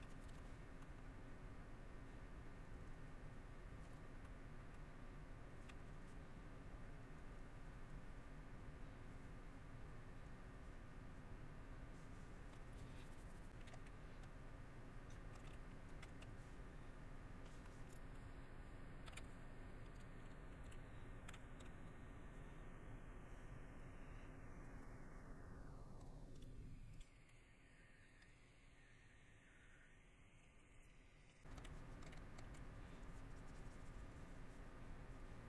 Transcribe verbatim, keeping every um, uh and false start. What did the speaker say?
(no speech)